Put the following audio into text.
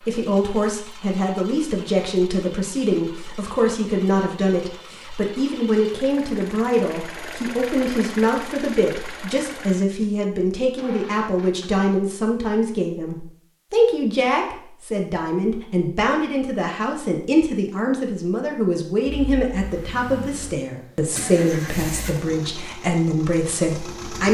If the old horse had had the least objection to the proceeding, of course he could not have done it, but even when it came to the bridle, he opened his mouth for the bit, just as if he had been taking the apple which Diamond sometimes gave him. "Thank you, Jack," said Diamond, and bounded into the house and into the arms of his mother, who was waiting him at the top of the stair. The sailor passed the bridge, and then Braith said,